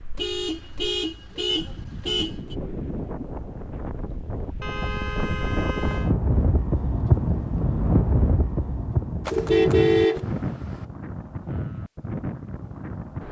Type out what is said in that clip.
(no speech)